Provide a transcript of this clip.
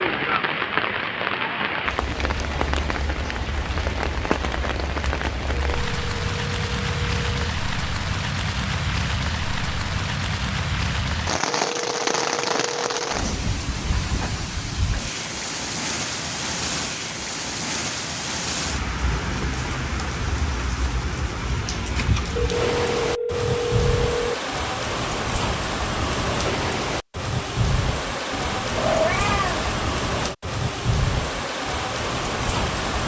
(no speech)